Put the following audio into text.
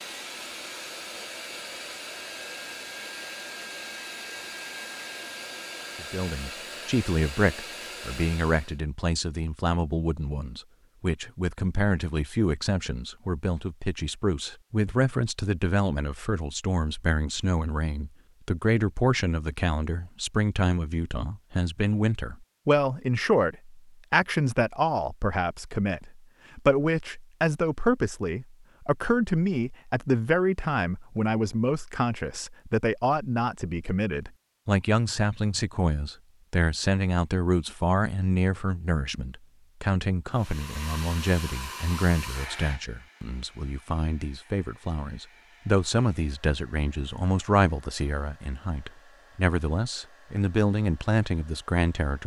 Buildings, chiefly of brick, are being erected in place of the inflammable wooden ones, which, with comparatively few exceptions, were built of pitchy spruce. With reference to the development of fertile storms bearing snow and rain, the greater portion of the calendar, springtime of Utah, has been winter. Well, in short, actions that all, perhaps, commit, but which, as though purposely, occurred to me at the very time when I was most conscious that they ought not to be committed. Like young sapling sequoias, they are sending out their roots far and near for nourishment, counting confidently on longevity and grandeur of stature. Will you find these favorite flowers, though some of these desert ranges almost rival the Sierra in height. Nevertheless, in the building and planting of this grand territory,